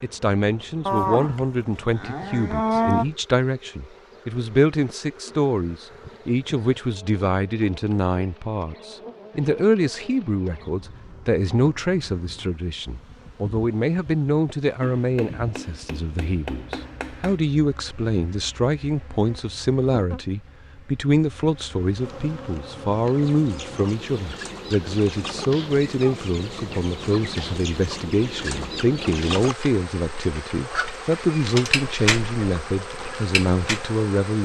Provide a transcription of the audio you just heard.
Its dimensions were 120 cubits in each direction. It was built in 6 stories, each of which was divided into 9 parts. In the earliest Hebrew records, there is no trace of this tradition, although it may have been known to the Aramaean ancestors of the Hebrews. How do you explain the striking points of similarity between the flood stories of peoples far removed from each other that exerted so great an influence upon the process of investigation and thinking in all fields of activity that the resulting change in method has amounted to a revolution?